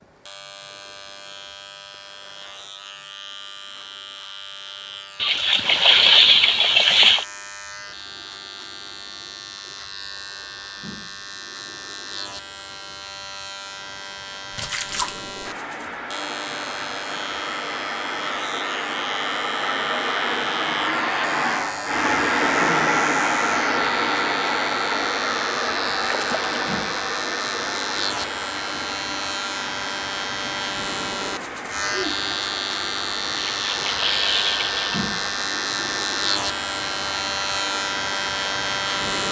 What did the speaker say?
(no speech)